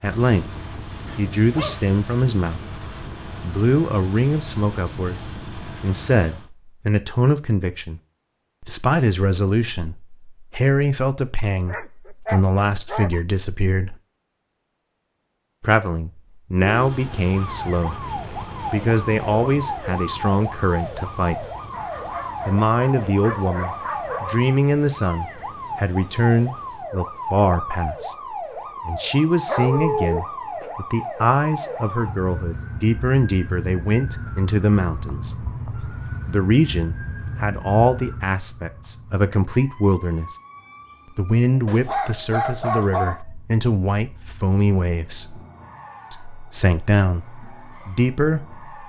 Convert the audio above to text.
At length he drew the stem from his mouth, blew a ring of smoke upward, and said, in a tone of conviction: "Despite his resolution, Harry felt a pang when the last figure disappeared." Traveling now became slow, because they always had a strong current to fight. The mind of the old woman, dreaming in the sun, had returned to the far past, and she was seeing again with the eyes of her girlhood. Deeper and deeper they went into the mountains. The region had all the aspects of a complete wilderness. The wind whipped the surface of the river into white foamy waves, sank down deeper